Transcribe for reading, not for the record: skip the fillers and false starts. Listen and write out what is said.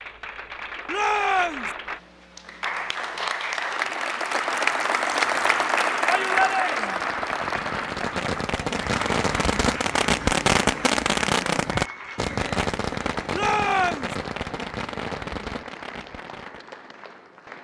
Blues! Are you ready?